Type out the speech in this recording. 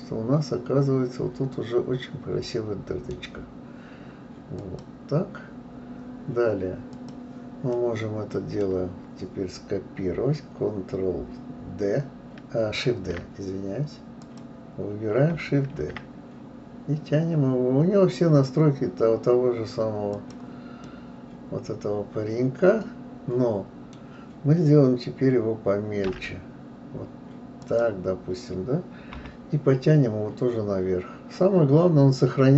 что у нас оказывается вот тут уже очень красивая дырочка. Вот так. Далее мы можем это дело теперь скопировать. Ctrl-D, Shift-D, извиняюсь. Выбираем Shift-D. И тянем его. У него все настройки того же самого вот этого паренька. Но мы сделаем теперь его помельче. Вот так, допустим, да? И потянем его тоже наверх. Самое главное, он сохранит